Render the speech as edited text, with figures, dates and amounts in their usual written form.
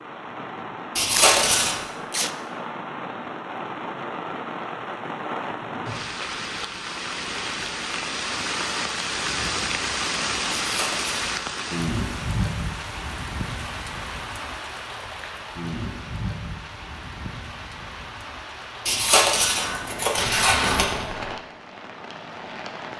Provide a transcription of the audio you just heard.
(no speech)